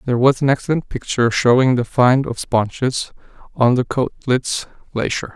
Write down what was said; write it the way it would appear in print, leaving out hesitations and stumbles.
There was an excellent picture showing the find of sponges on the Koettlitz Glacier.